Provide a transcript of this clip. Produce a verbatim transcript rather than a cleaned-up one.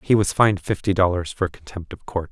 He was fined fifty dollars for contempt of court.